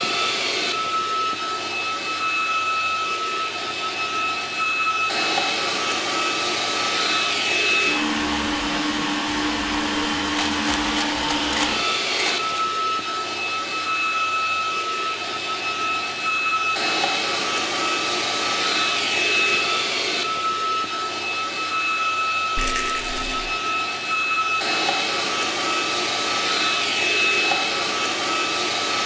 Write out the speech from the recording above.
(no speech)